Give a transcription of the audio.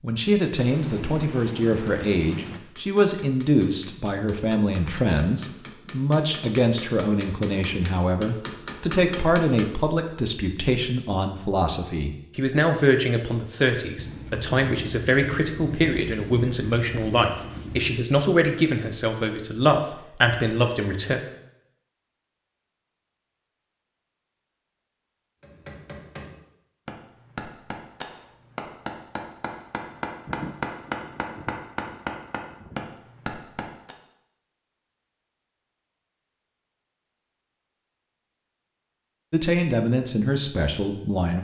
When she had attained the 21st year of her age, she was induced by her family and friends, much against her own inclination, however, to take part in a public disputation on philosophy. He was now verging upon the 30s, a time which is a very critical period in a woman's emotional life, if she has not already given herself over to love and been loved in return. Attained eminence in her special line of